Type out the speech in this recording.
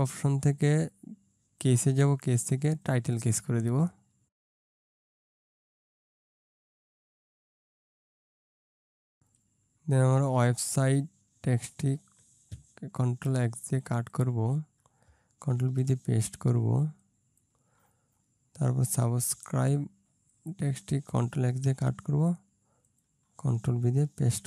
Option থেকে কেসে যাব, কেস থেকে টাইটেল কেস করে দিব। দেন আমরা ওয়েবসাইট টেক্সটটি কন্ট্রোল এক্স দিয়ে কাট করব, কন্ট্রোল বি দিয়ে পেস্ট করব। তারপর সাবস্ক্রাইব টেক্সটটি কন্ট্রোল এক্স দিয়ে কাট করব, কন্ট্রোল বি দিয়ে পেস্ট